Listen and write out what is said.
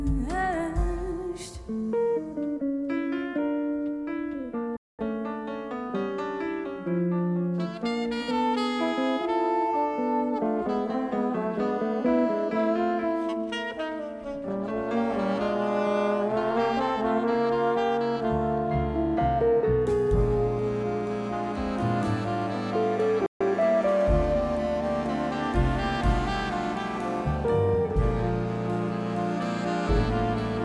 (no speech)